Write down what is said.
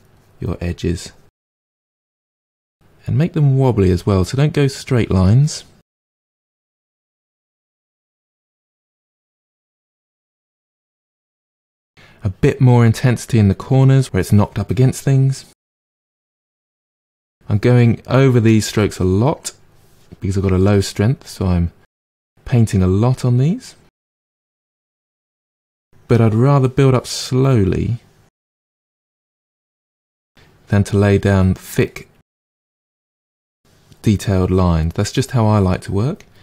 your edges. And make them wobbly as well, so don't go straight lines. A bit more intensity in the corners where it's knocked up against things. I'm going over these strokes a lot because I've got a low strength, so I'm painting a lot on these. But I'd rather build up slowly than to lay down thick, detailed lines. That's just how I like to work.